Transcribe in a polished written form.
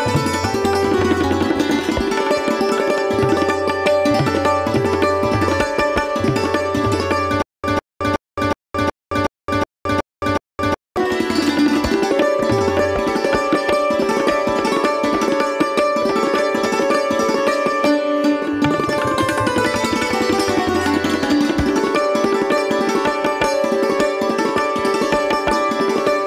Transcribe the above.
(no speech)